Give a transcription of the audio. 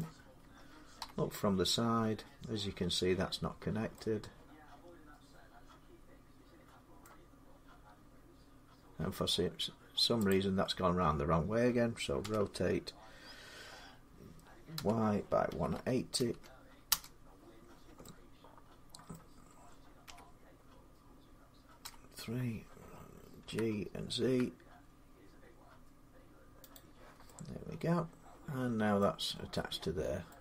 Look from the side, as you can see that's not connected. And for some reason that's gone around the wrong way again, so rotate Y by 180. Three, G and Z. There we go. And now that's attached to there.